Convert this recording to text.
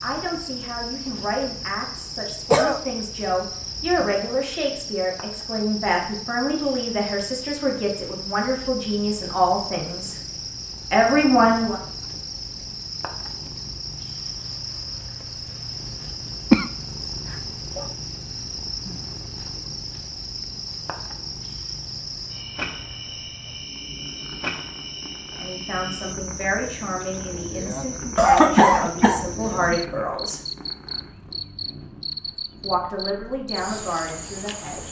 I don't see how you can write and act such splendid things, Joe. You're a regular Shakespeare, exclaimed Beth, who firmly believed that her sisters were gifted with wonderful genius in all things. Everyone... found something very charming in the innocent companionship of these simple-hearted girls. Walk deliberately down the garden through the hedge.